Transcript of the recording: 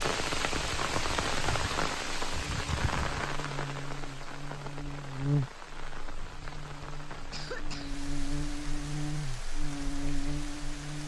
(no speech)